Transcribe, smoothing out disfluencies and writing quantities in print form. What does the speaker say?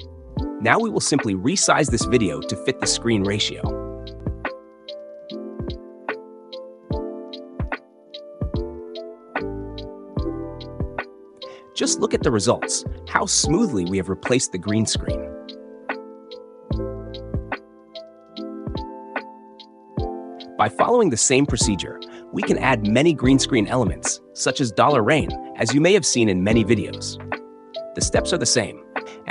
Now we will simply resize this video to fit the screen ratio. Just look at the results, how smoothly we have replaced the green screen. By following the same procedure, we can add many green screen elements, such as $rain, as you may have seen in many videos. The steps are the same,